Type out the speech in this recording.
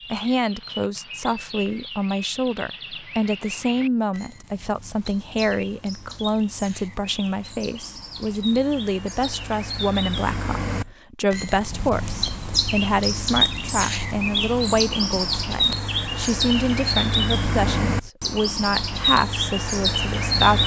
A hand closed softly on my shoulder, and at the same moment I felt something hairy and cologne-scented brushing my face. It was admittedly the best-dressed woman in Black Hawk, drove the best horse, and had a smart trap and a little white and gold sled. She seemed indifferent to her possessions, was not half so solicitous about